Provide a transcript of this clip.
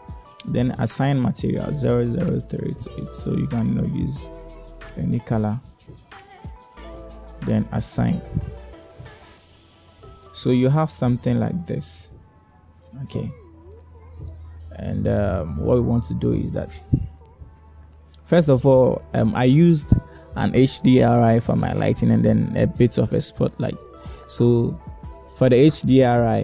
Then assign material 0038, so you can use any color. Then assign. So you have something like this. Okay. And what we want to do is that, first of all, I used an HDRI for my lighting and then a bit of a spotlight. So for the HDRI,